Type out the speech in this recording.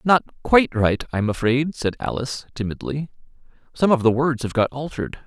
"Not quite right, I'm afraid," said Alice, timidly. "Some of the words have got altered."